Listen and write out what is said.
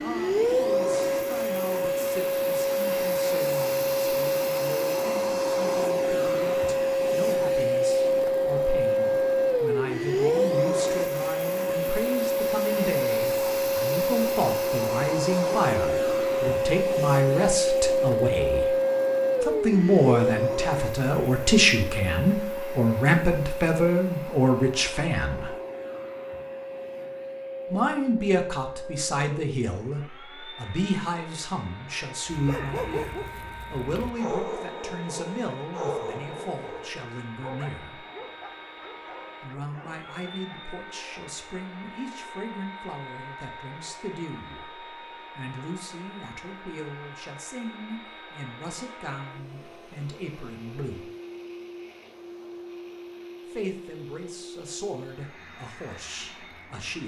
Take my rest away. Something more than taffeta or tissue can, or rampant feather or rich fan. Mine be a cot beside the hill, a beehive's hum shall soothe my ear. A willowy brook that turns a mill with many a fall shall linger near. And round my ivied porch shall spring each fragrant flower that drinks the dew. And Lucy at her wheel shall sing in russet gown and apron blue. Faith embrace a sword, a horse, a shield.